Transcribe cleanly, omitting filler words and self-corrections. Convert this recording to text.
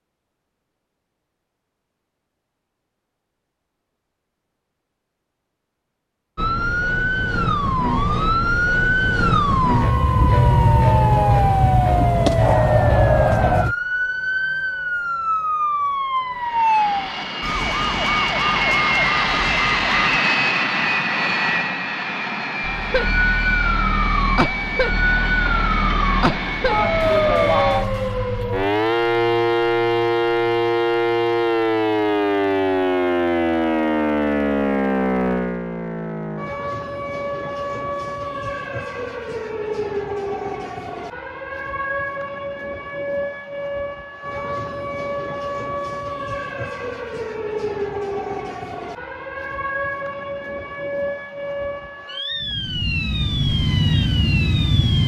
(no speech)